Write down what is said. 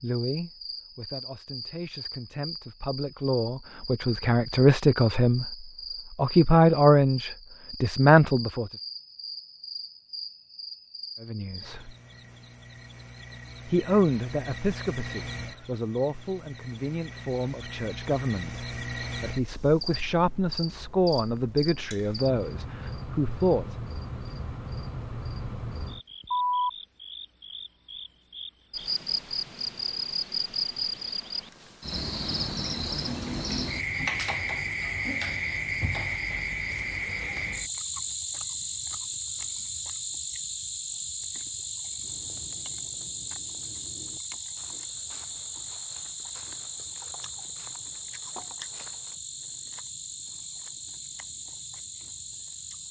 Louis, with that ostentatious contempt of public law which was characteristic of him, occupied Orange, dismantled the fortifications revenues. He owned that episcopacy was a lawful and convenient form of church government, but he spoke with sharpness and scorn of the bigotry of those who thought